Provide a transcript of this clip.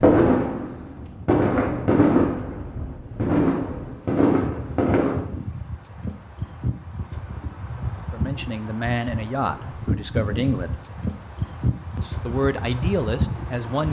Mentioning the man in a yacht who discovered England. The word idealist has one